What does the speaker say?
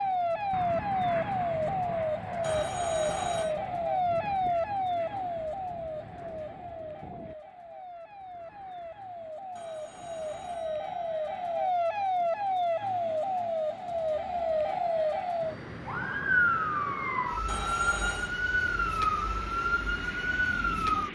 (no speech)